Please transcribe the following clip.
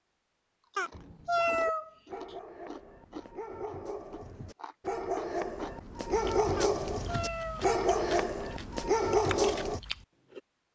(no speech)